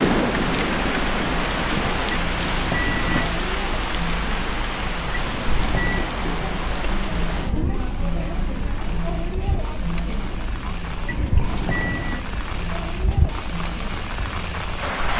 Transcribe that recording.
(no speech)